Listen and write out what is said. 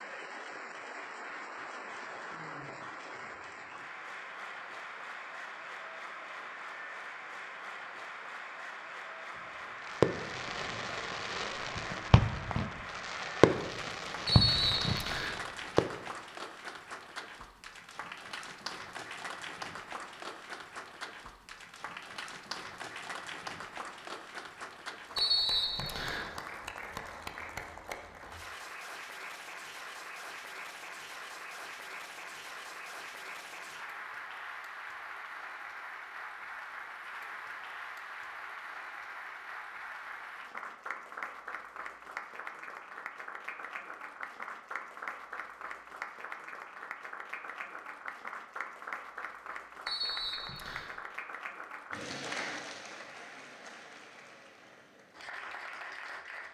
(no speech)